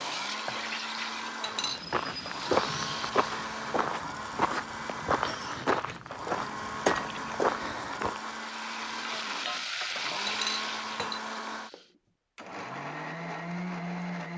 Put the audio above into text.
(no speech)